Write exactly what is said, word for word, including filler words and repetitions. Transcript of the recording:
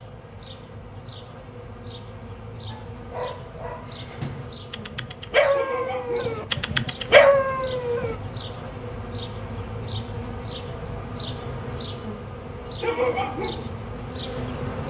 (no speech)